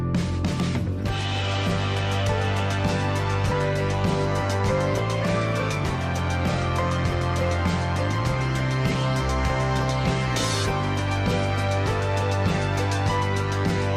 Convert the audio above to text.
(no speech)